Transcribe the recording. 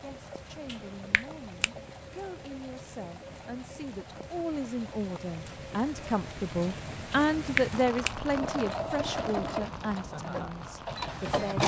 guest chamber in the morning, go in yourself and see that all is in order and comfortable, and that there is plenty of fresh water and towels. The bed